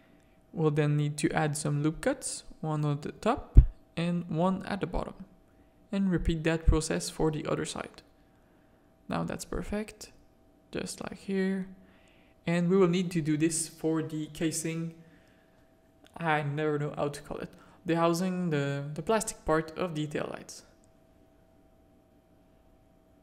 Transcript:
We'll then need to add some loop cuts, one at the top and one at the bottom, and repeat that process for the other side. Now that's perfect, just like here. And we will need to do this for the casing, I never know how to call it, the housing, the plastic part of the taillights.